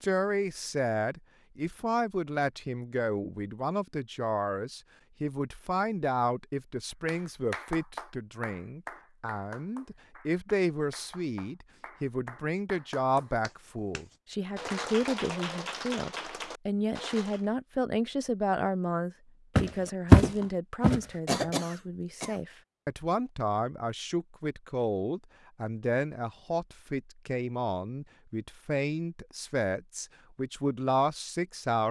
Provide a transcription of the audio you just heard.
Terry said if I would let him go with one of the jars, he would find out if the springs were fit to drink, and if they were sweet, he would bring the jar back full. She had concluded that he had failed, and yet she had not felt anxious about Armand because her husband had promised her that Armand would be safe. At one time I shook with cold, and then a hot fit came on with faint sweats, which would last 6 hours.